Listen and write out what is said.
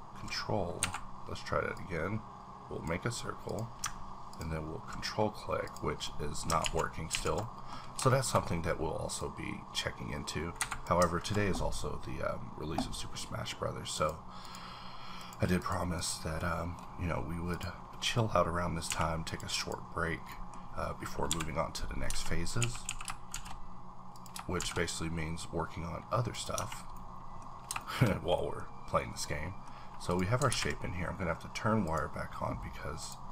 control. Let's try that again. We'll make a circle, and then we'll control click, which is not working still. So that's something that we'll also be checking into. However, today is also the release of Super Smash Bros. So I did promise that you know, we would chill out around this time, take a short break before moving on to the next phases, which basically means working on other stuff while we're playing this game. So we have our shape in here. I'm gonna have to turn wire back on because